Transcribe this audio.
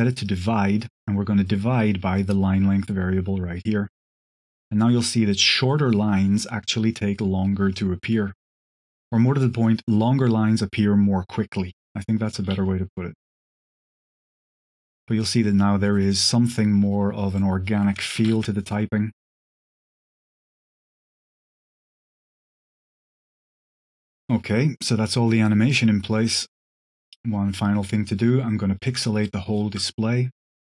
set it to divide, and we're going to divide by the line length variable right here. And now you'll see that shorter lines actually take longer to appear. Or more to the point, longer lines appear more quickly. I think that's a better way to put it. But you'll see that now there is something more of an organic feel to the typing. Okay, so that's all the animation in place. One final thing to do, I'm going to pixelate the whole display.